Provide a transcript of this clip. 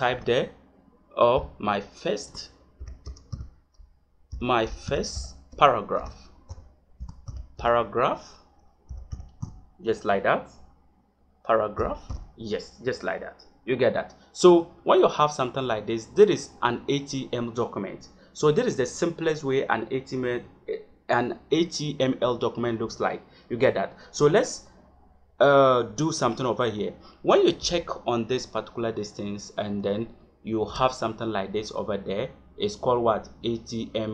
type there of my first paragraph, just like that. Paragraph, yes, just like that. You get that? So when you have something like this, there is an HTML document. So this is the simplest way an HTML document looks like. You get that? So let's do something over here. When you check on this particular distance and then you have something like this over there, it's called what? HTML